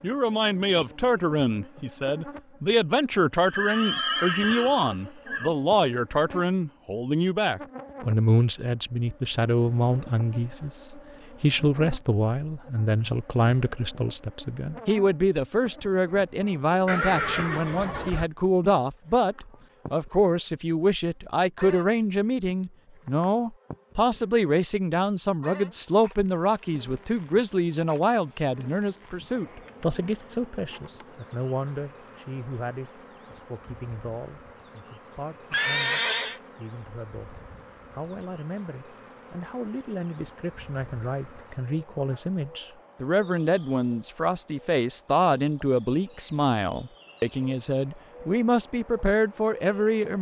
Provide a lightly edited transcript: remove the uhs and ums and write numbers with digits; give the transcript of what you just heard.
"You remind me of Tartarin," he said, "the adventure Tartarin urging you on, the lawyer Tartarin holding you back." "On the moon's edge beneath the shadow of Mount Angises, he shall rest awhile, and then shall climb the crystal steps again." He would be the first to regret any violent action when once he had cooled off, but, of course, if you wish it, I could arrange a meeting. No? Possibly racing down some rugged slope in the Rockies with 2 grizzlies and a wildcat in earnest pursuit. "'Twas a gift so precious that no wonder she who had it was for keeping it all, and could part with none, even to her daughter. How well I remember it, and how little any description I can write can recall his image." The Reverend Edwin's frosty face thawed into a bleak smile. Shaking his head, "We must be prepared for every